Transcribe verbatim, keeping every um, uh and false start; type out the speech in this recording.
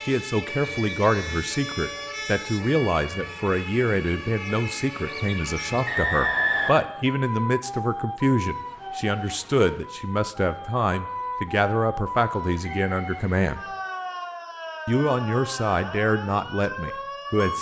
She had so carefully guarded her secret, that to realize that for a year it had been no secret came as a shock to her. But, even in the midst of her confusion, she understood that she must have time to gather up her faculties again under command. "You on your side dared not let me, who had